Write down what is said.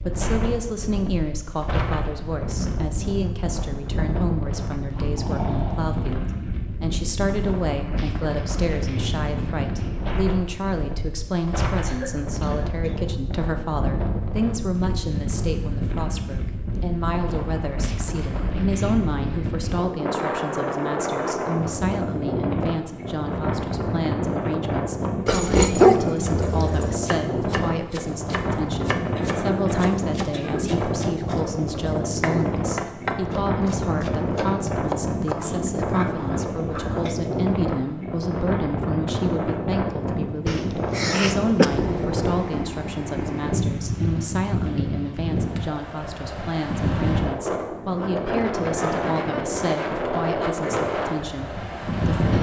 But Sylvia's listening ears caught her father's voice as he and Kester returned homewards from their day's work in the plough field, and she started away and fled upstairs in shy affright, leaving Charlie to explain his presence in the solitary kitchen to her father. Things were much in this state when the frost broke, and milder weather succeeded. In his own mind he forestalled the instructions of his masters, and was silently in advance of John Foster's plans and arrangements, although he appeared to listen to all that was said with quiet business-like attention. Several times that day, as he perceived Coulson's jealous sullenness, he thought in his heart that the consequence of the excessive confidence for which Coulson envied him was a burden from which he would be thankful to be relieved. In his own mind he forestalled the instructions of his masters, and was silently in advance of John Foster's plans and arrangements, while he appeared to listen to all that was said with quiet business-like attention.